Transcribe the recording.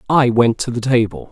I went to the table.